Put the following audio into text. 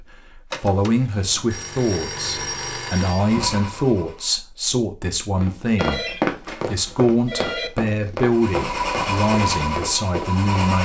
following her swift thoughts, and eyes and thoughts sought this one thing, this gaunt, bare building rising beside the new